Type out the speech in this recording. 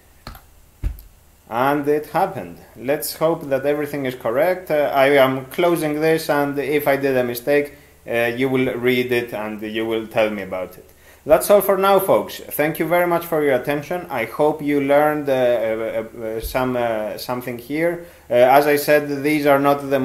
And it happened. Let's hope that everything is correct. I am closing this, and if I did a mistake, you will read it and you will tell me about it. That's all for now, folks. Thank you very much for your attention. I hope you learned something here. As I said, these are not the